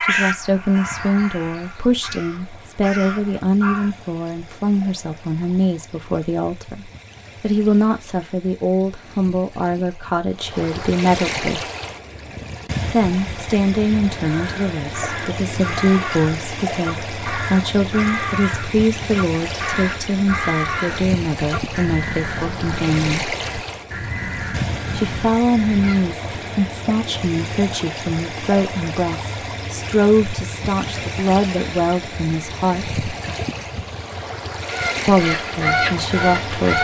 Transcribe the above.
She thrust open the swing door, pushed in, sped over the uneven floor, and flung herself on her knees before the altar. But he will not suffer the old, humble Arler cottage here to be meddled with. Then, standing and turning to the rest, with a subdued voice, he said, "My children, it has pleased the Lord to take to himself your dear mother and my faithful companion." She fell on her knees and, snatching the kerchief from her throat and breast, strove to staunch the blood that welled from his heart. Followed her as she walked towards